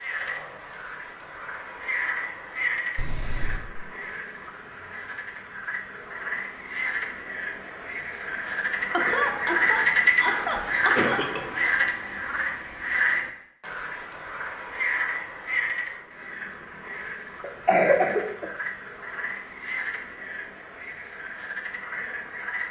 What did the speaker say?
(no speech)